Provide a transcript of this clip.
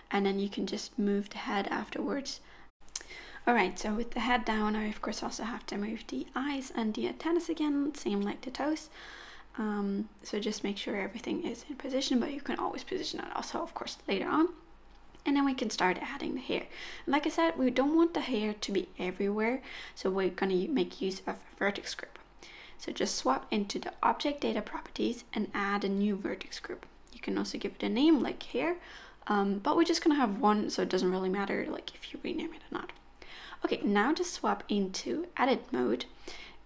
and then you can just move the head afterwards. Alright, so with the head down, I of course also have to move the eyes and the antennas again, same like the toes. So just make sure everything is in position, but you can always position it also, of course, later on. And then we can start adding the hair. And like I said, we don't want the hair to be everywhere, so we're going to make use of a vertex group. So just swap into the object data properties and add a new vertex group. You can also give it a name like hair, but we're just going to have one, so it doesn't really matter like if you rename it or not. Okay, now just swap into edit mode